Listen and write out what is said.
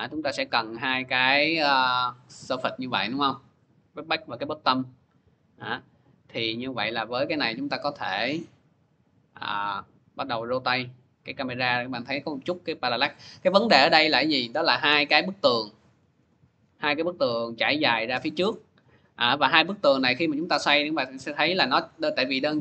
Chúng ta sẽ cần hai cái surface như vậy đúng không? Cái back và cái bottom. Thì như vậy là với cái này chúng ta có thể bắt đầu rotate cái camera. Các bạn thấy có một chút cái parallax. Cái vấn đề ở đây là cái gì? Đó là hai cái bức tường trải dài ra phía trước. Và hai bức tường này khi mà chúng ta xoay, các bạn sẽ thấy là nó tại vì đơn